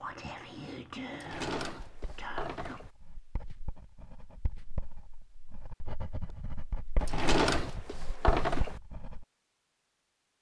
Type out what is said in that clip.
Whatever you do, don't look.